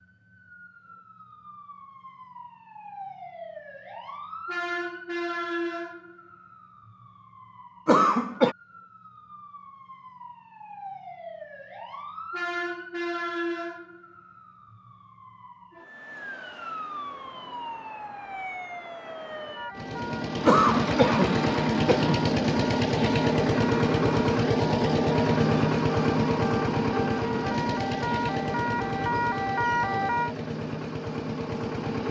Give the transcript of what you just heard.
(no speech)